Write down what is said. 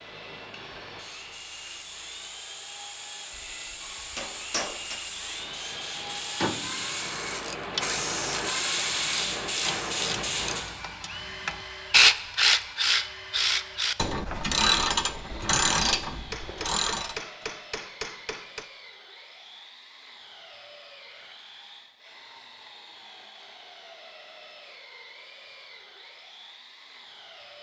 (no speech)